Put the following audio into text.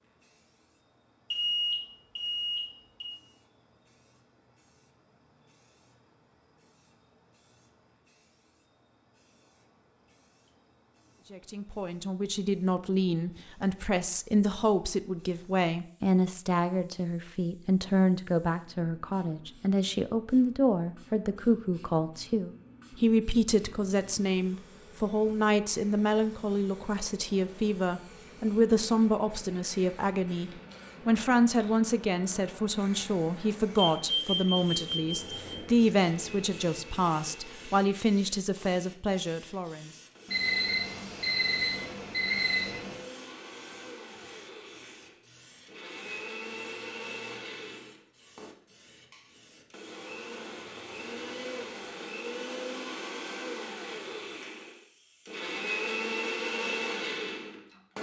Projecting point on which he did not lean and press in the hopes it would give way. Anna staggered to her feet and turned to go back to her cottage, and as she opened the door, heard the cuckoo call too. He repeated Cosette's name for whole nights in the melancholy loquacity of fever and with the sombre obstinacy of agony. When Franz had once again set foot on shore, he forgot, for the moment at least, the events which had just passed, while he finished his affairs of pleasure at Florence.